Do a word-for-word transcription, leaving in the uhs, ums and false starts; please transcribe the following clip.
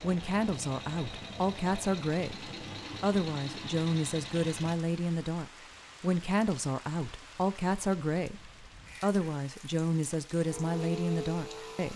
When candles are out, all cats are grey. Otherwise, Joan is as good as my lady in the dark. When candles are out, all cats are grey. Otherwise, Joan is as good as my lady in the dark. Hey.